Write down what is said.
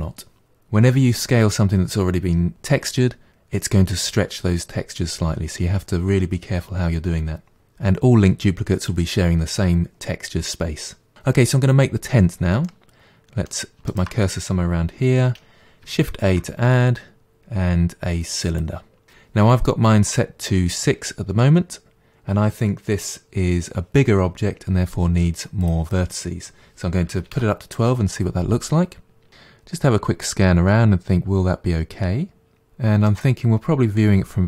not. Whenever you scale something that's already been textured, it's going to stretch those textures slightly, so you have to really be careful how you're doing that. And all link duplicates will be sharing the same texture space. Okay, so I'm going to make the tent now. Let's put my cursor somewhere around here, Shift A to add, and a cylinder. Now I've got mine set to 6 at the moment, and I think this is a bigger object and therefore needs more vertices. So I'm going to put it up to 12 and see what that looks like. Just have a quick scan around and think, will that be okay? And I'm thinking we're probably viewing it from